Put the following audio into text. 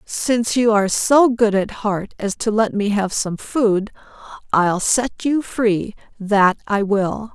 Since you are so good at heart as to let me have some food, I'll set you free, that I will."